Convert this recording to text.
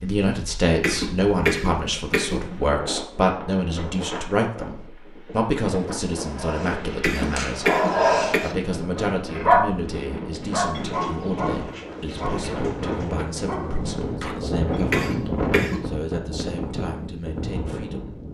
In the United States, no one is punished for this sort of works, but no one is induced to write them. Not because all the citizens are immaculate in their manners, but because the majority of the community is decent and orderly. It is possible to combine several principles in the same government, so as at the same time to maintain freedom.